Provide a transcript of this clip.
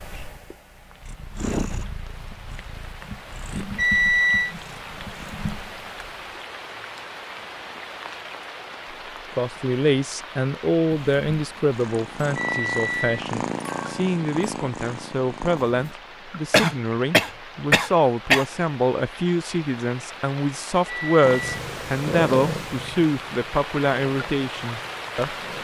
Costly lace and all their indescribable fantasies of fashion. Seeing the discontent so prevalent, the signori resolved to assemble a few citizens and with soft words endeavor to soothe the popular irritation.